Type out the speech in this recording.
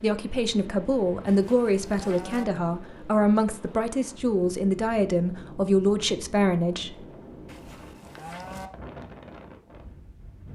The occupation of Kabul and the glorious Battle of Kandahar are amongst the brightest jewels in the diadem of your lordship's baronage.